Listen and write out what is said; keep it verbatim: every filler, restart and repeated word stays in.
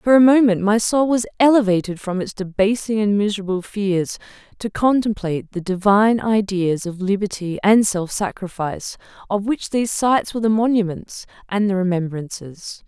For a moment my soul was elevated from its debasing and miserable fears to contemplate the divine ideas of liberty and self-sacrifice, of which these sites were the monuments and the remembrances.